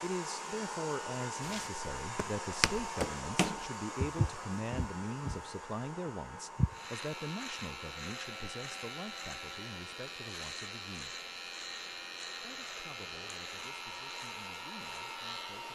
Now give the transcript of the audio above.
It is therefore as necessary that the state governments should be able to command the means of supplying their wants as that the national government should possess the like faculty in respect to the wants of the Union. That is probable as a disposition in the Union